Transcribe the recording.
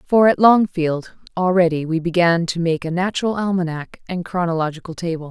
For at Longfield, already we began to make a natural almanac and chronological table.